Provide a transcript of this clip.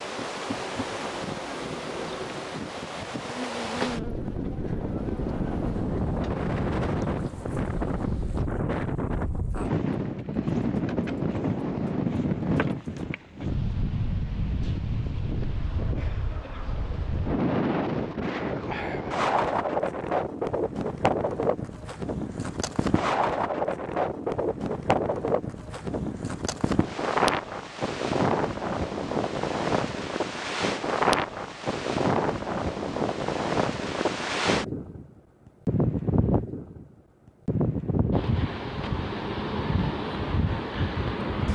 (no speech)